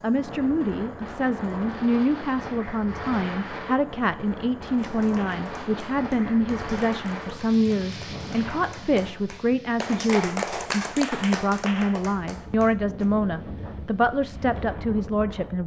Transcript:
A Mr. Moody, of Sesmond, near Newcastle upon Tyne, had a cat in 1829 which had been in his possession for some years, and caught fish with great assiduity, and frequently brought them home alive. Signora Desdemona, the butler stepped up to his lordship in a